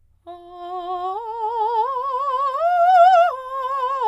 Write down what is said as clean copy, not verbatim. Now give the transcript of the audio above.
(no speech)